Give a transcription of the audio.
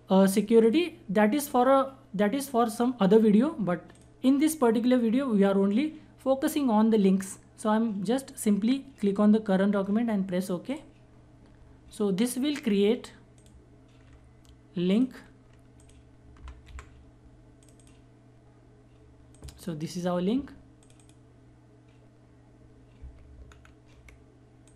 security. That is for some other video, but in this particular video we are only focusing on the links. So I'm just simply click on the current document and press OK. So this will create link. So this is our link.